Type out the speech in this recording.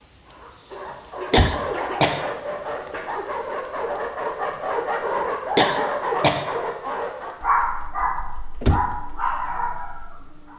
(no speech)